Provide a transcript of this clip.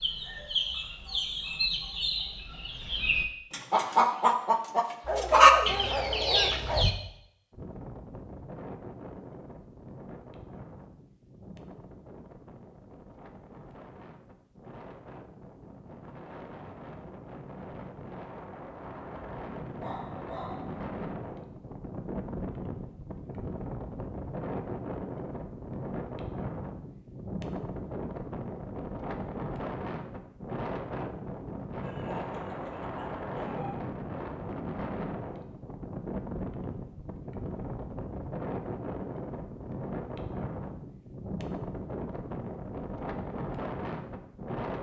(no speech)